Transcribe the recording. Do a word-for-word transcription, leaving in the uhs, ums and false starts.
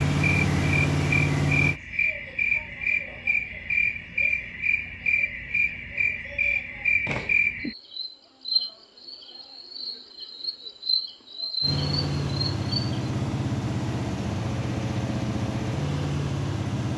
(no speech)